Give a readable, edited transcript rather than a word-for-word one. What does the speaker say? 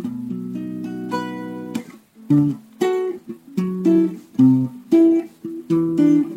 (no speech)